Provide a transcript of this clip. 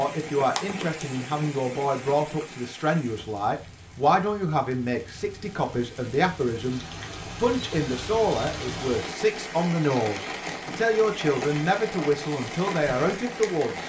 If you are interested in having your boy brought up to the strenuous life, why don't you have him make 60 copies of the aphorism, "Punch in the solar is worth 6 on the nose." Tell your children never to whistle until they are out of the woods.